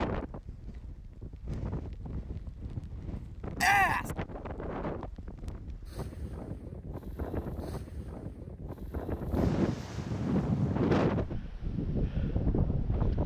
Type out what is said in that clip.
(no speech)